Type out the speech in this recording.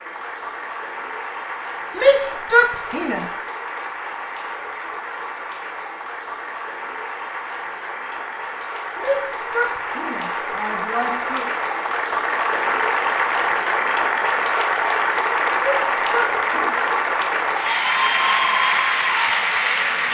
Mr. Penis. Mr. Penis, I'd like to...